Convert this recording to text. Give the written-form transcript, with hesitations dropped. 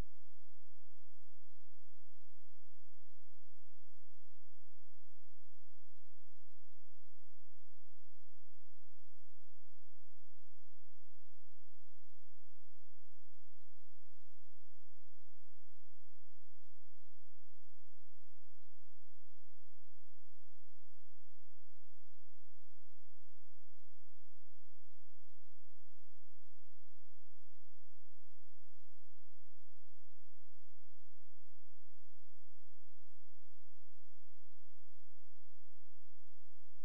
(no speech)